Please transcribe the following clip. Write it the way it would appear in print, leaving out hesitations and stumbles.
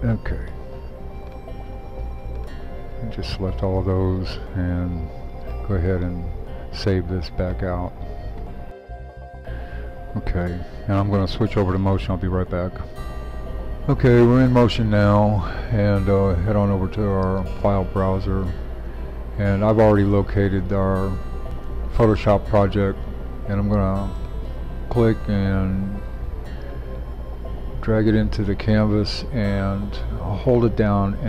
Okay. And just select all of those and go ahead and save this back out. Okay, and I'm going to switch over to motion. I'll be right back. Okay, we're in motion now, and head on over to our file browser, and I've already located our Photoshop project, and I'm going to click and drag it into the canvas and hold it down